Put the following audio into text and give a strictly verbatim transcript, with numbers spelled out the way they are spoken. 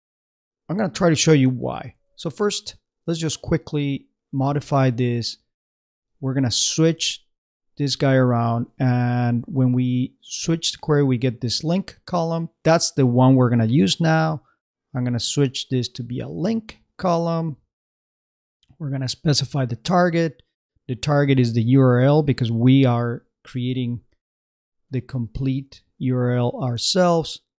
I'm going to try to show you why. So first, let's just quickly modify this. We're going to switch this guy around, and when we switch the query, we get this link column. That's the one we're going to use now. I'm going to switch this to be a link column. We're going to specify the target. The target is the U R L because we are creating the complete U R L ourselves.